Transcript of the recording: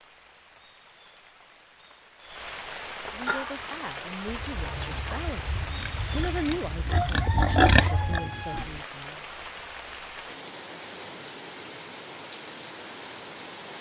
Reload this app and move to watch yourself. Whenever new items are introduced or themes so easy.